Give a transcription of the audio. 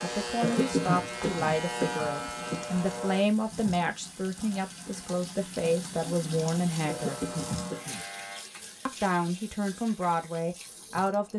but the family stopped to light a cigarette, and the flame of the match spurting up disclosed a face that was worn and haggard. Down, he turned from Broadway, out of the